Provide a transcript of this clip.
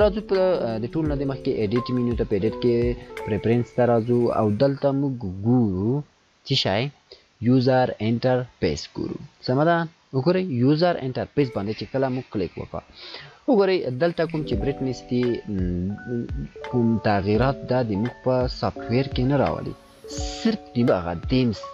రాజు د ټول نه د مخکې ایډیټ مینیو ته په ایډیټ کې پریفرنس ته راځو او دلته موږ ګورو چې شای یوزر انټرفیس ګورو سمه ده وګورئ یوزر انټرفیس باندې چې کله موږ کلیک وکړو وګورئ دلته کوم چې برټنس دي کوم تغییرات دا د موږ په سافټویر کې نه راولي صرف دی هغه دیمز